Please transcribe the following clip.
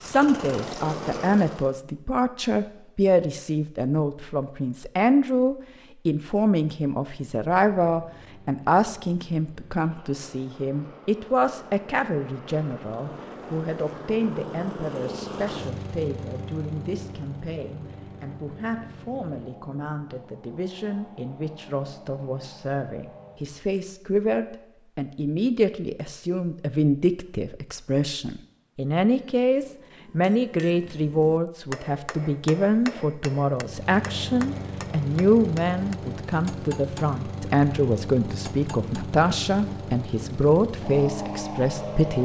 Some days after Anato's departure, Pierre received a note from Prince Andrew informing him of his arrival and asking him to come to see him. It was a cavalry general who had obtained the emperor's special favor during this campaign and who had formerly commanded the division in which Rostov was serving. His face quivered and immediately assumed a vindictive expression. In any case, many great rewards would have to be given for tomorrow's action, and new men would come to the front. Andrew was going to speak of Natasha, and his broad face expressed pity